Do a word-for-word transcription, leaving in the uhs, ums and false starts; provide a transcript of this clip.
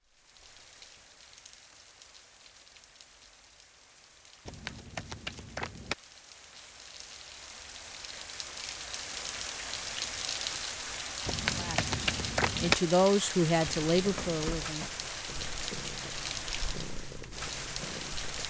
And to those who had to labor for a living,